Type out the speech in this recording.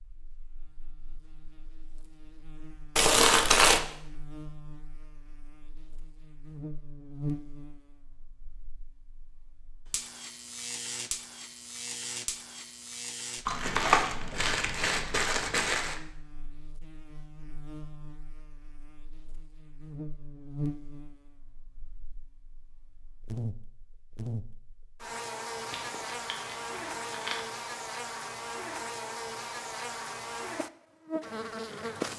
(no speech)